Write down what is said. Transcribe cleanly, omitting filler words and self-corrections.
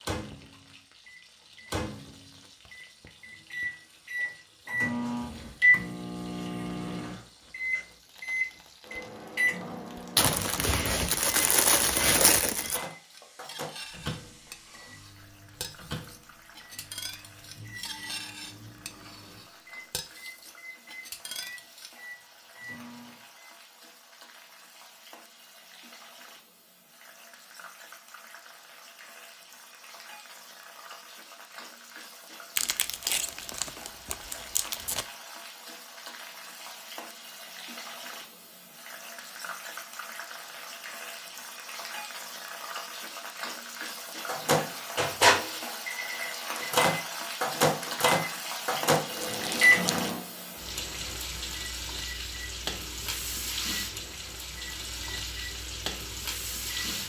(no speech)